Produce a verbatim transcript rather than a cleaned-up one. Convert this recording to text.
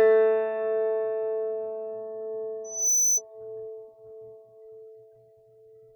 (no speech)